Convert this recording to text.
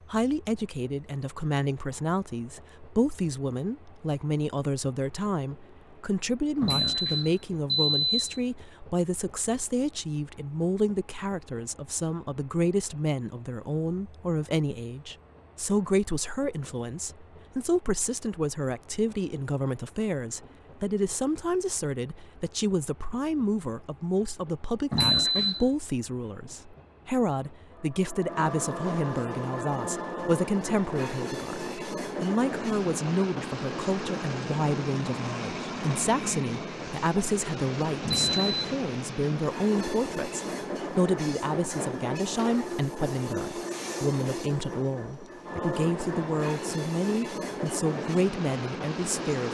Highly educated and of commanding personalities, both these women, like many others of their time, contributed much to the making of Roman history by the success they achieved in molding the characters of some of the greatest men of their own or of any age. So great was her influence, and so persistent was her activity in government affairs, that it is sometimes asserted that she was the prime mover of most of the public acts of both these rulers. Herod, the gifted abbess of Hohenberg in Alsace, was a contemporary of Hildegard, and like her was noted for her culture and wide range of knowledge. In Saxony, the abbesses had the right to strike horns bearing their own portraits, notably the abbesses of Gandersheim and Quedlinburg, women of ancient lore, who gave to the world so many and so great men in every sphere of